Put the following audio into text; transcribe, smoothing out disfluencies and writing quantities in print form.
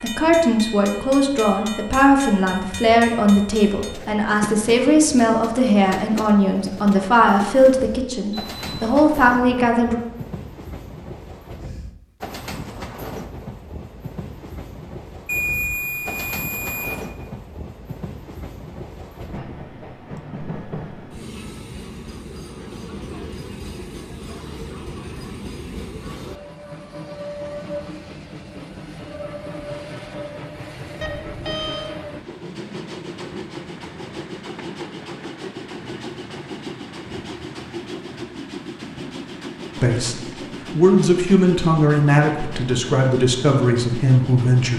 The curtains were close drawn, the paraffin lamp flared on the table, and as the savory smell of the hare and onions on the fire filled the kitchen, the whole family gathered. Words of human tongue are inadequate to describe the discoveries of him who ventured